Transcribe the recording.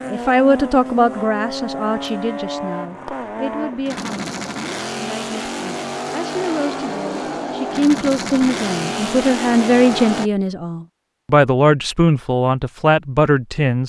If I were to talk about grass as Archie did just now, it would be a house. As he arose to go, she came close to him again and put her hand very gently on his arm. By the large spoonful onto flat buttered tins,